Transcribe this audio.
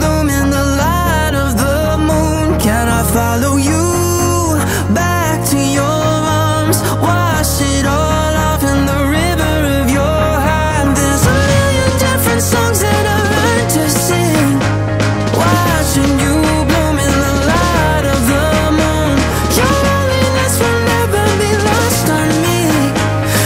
them in the light of the moon. Can I follow you back to your arms? Wash it all off in the river of your heart. There's a million different songs that I learned to sing, watching you bloom in the light of the moon. Your loneliness will never be lost on me.